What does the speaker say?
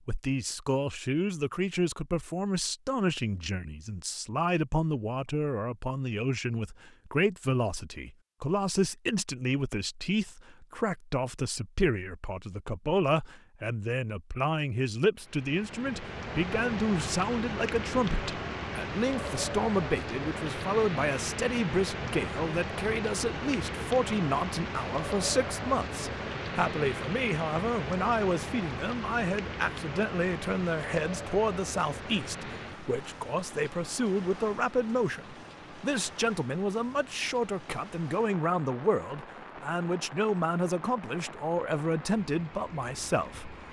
With these skull shoes, the creatures could perform astonishing journeys and slide upon the water or upon the ocean with great velocity. Colossus instantly, with his teeth, cracked off the superior part of the cupola, and then, applying his lips to the instrument, began to sound it like a trumpet. At length the storm abated, which was followed by a steady brisk gale that carried us at least 40 knots an hour for 6 months. Happily for me, however, when I was feeding them, I had accidentally turned their heads toward the southeast, which course they pursued with a rapid motion. This, gentlemen, was a much shorter cut than going round the world, and which no man has accomplished or ever attempted but myself.